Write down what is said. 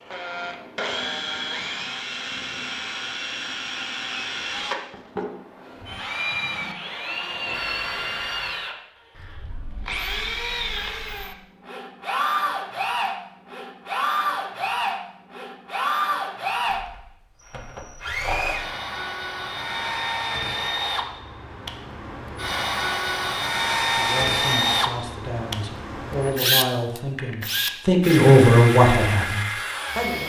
All the while thinking over what had happened.